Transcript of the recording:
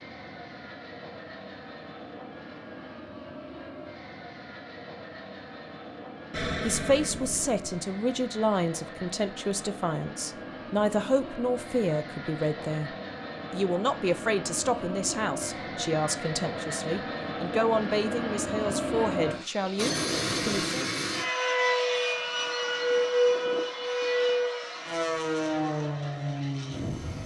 His face was set into rigid lines of contemptuous defiance. Neither hope nor fear could be read there. "You will not be afraid to stop in this house," she asked contemptuously, "and go on bathing Miss Hale's forehead, shall you?"